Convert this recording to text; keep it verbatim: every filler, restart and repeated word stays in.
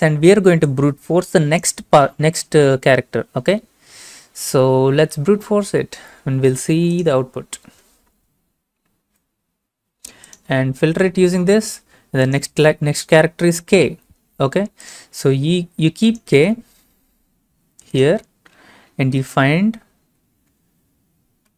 then we are going to brute force the next part, next uh, character. Okay, so let's brute force it and we'll see the output. And filter it using this. The next next character is K. Okay, so you you keep K here and you find